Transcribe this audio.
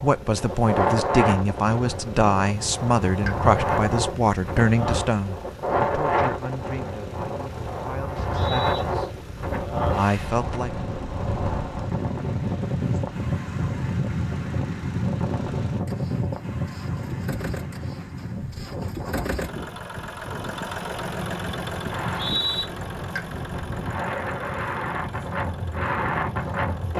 What was the point of this digging if I was to die, smothered and crushed by this water turning to stone? A torture undreamed of by the wildest savages. I felt like...